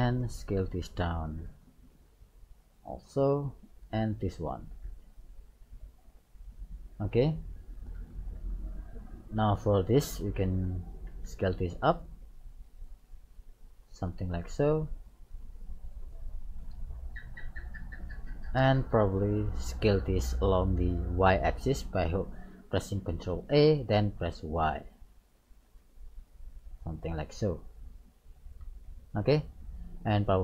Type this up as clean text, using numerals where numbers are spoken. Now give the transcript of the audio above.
and scale this down also, and this one. Okay, now for this we can scale this up, something like so, and probably scale this along the y-axis by pressing Ctrl A, then press Y, something like so. Okay, and probably